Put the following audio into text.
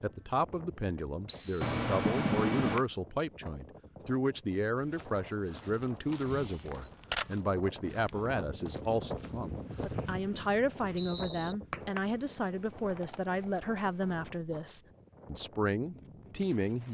At the top of the pendulum there is a double or universal pipe joint through which the air under pressure is driven to the reservoir and by which the apparatus is also pumped. But I am tired of fighting over them, and I had decided before this that I'd let her have them after this. In spring, teaming